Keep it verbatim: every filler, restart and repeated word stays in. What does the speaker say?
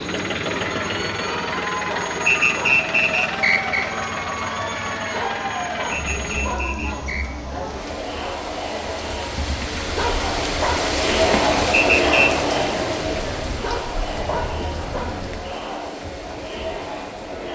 (no speech)